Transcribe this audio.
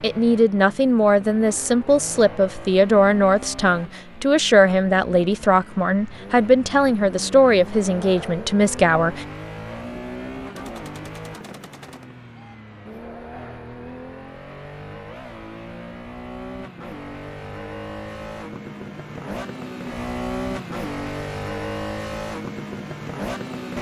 It needed nothing more than this simple slip of Theodora North's tongue to assure him that Lady Throckmorton had been telling her the story of his engagement to Miss Gower.